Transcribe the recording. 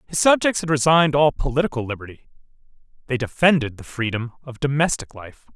His subjects had resigned all political liberty. They defended the freedom of domestic life.